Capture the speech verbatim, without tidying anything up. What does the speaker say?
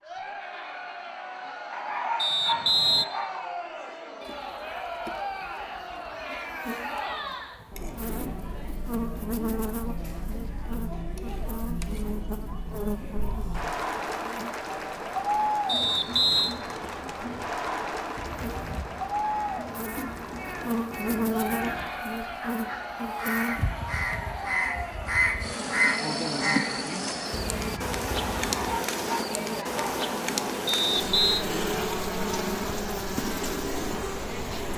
(no speech)